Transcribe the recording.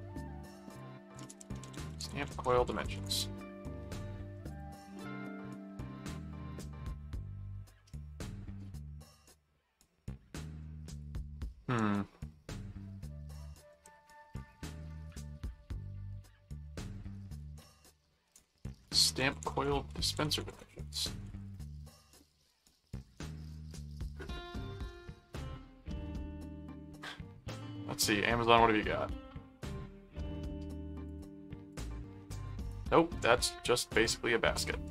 Stamp coil dimensions. Stamp coil dispenser dimensions. Let's see, Amazon, what have you got? Nope, that's just basically a basket.